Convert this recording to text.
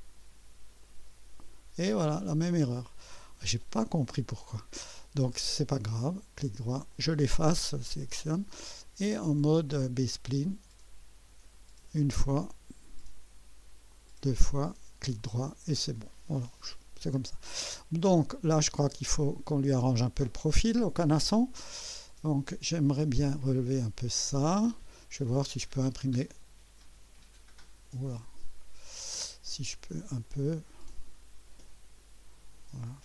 Et voilà, la même erreur. J'ai pas compris pourquoi. Donc c'est pas grave, clic droit, je l'efface, sélectionne, et en mode B-spline, une fois, deux fois, clic droit, et c'est bon. Voilà, c'est comme ça. Donc là, je crois qu'il faut qu'on lui arrange un peu le profil au canasson. Donc j'aimerais bien relever un peu ça. Je vais voir si je peux imprimer. Voilà. Si je peux un peu. Voilà.